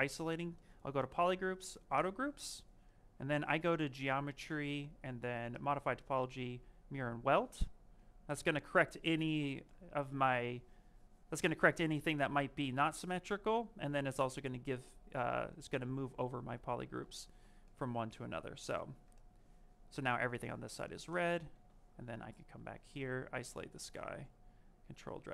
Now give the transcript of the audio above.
isolating, I'll go to polygroups, auto groups, and then I go to geometry and then modify topology, mirror and weld. That's going to correct anything that might be not symmetrical, and then it's also going to give, it's going to move over my polygroups from one to another. So now everything on this side is red, and then I can come back here, isolate the sky, control drag.